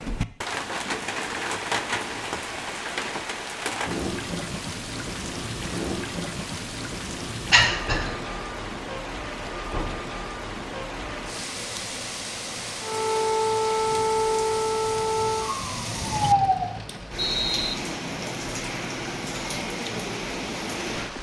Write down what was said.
(no speech)